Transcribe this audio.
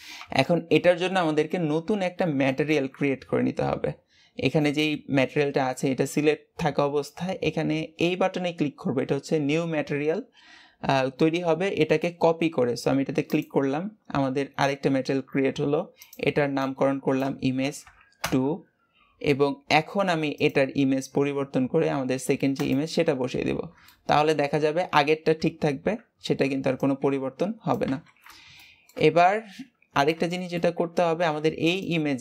এখন এটার জন্য আমাদেরকে নতুন একটা ম্যাটেরিয়াল ক্রিয়েট করে নিতে হবে। এখানে যেই ম্যাটেরিয়ালটা আছে এটা সিলেক্ট থাকা অবস্থায় এখানে এই বাটনে ক্লিক করব, এটা হচ্ছে নিউ ম্যাটেরিয়াল তৈরি হবে, এটাকে কপি করে। সো আমি এটাতে ক্লিক করলাম, আমাদের আরেকটা ম্যাটেরিয়াল ক্রিয়েট হলো, এটার নামকরণ করলাম ইমেজ 2 এবং এখন আমি এটার ইমেজ পরিবর্তন করে আমাদের সেকেন্ড যে ইমেজ সেটা বসিয়ে দেব। তাহলে দেখা যাবে আগেরটা ঠিক থাকবে, সেটা কিন্তু আর কোনো পরিবর্তন হবে না। এবার আরেকটা জিনিস যেটা করতে হবে, আমাদের এই ইমেজ